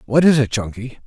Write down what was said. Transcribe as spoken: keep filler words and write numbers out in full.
What is it, Chunky?